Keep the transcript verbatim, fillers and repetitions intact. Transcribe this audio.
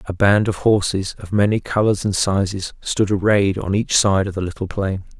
A band of horses of many colours and sizes stood arrayed on each side of the little plain.